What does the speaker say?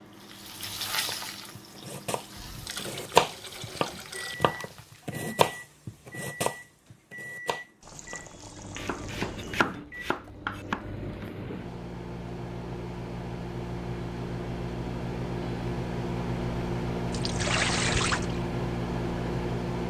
(no speech)